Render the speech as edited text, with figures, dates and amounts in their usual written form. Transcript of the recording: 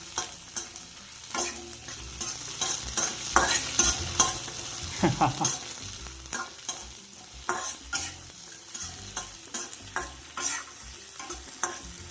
(no speech)